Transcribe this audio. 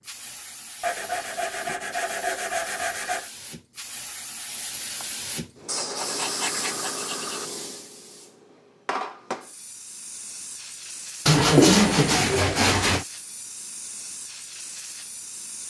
(no speech)